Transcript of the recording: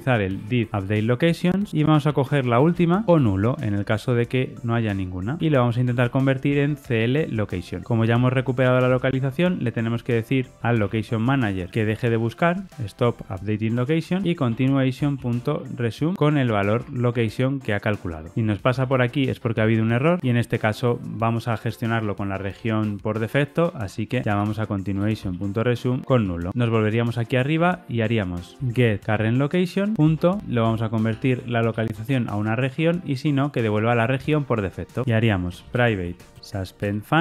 el did update locations y vamos a coger la última o nulo en el caso de que no haya ninguna y lo vamos a intentar convertir en CL location. Como ya hemos recuperado la localización, le tenemos que decir al location manager que deje de buscar, stop updating location y continuation.resume con el valor location que ha calculado. Si nos pasa por aquí es porque ha habido un error y en este caso vamos a gestionarlo con la región por defecto, así que llamamos a continuation.resume con nulo. Nos volveríamos aquí arriba y haríamos get current location lo vamos a convertir la localización a una región y si no que devuelva la región por defecto y haríamos private suspend find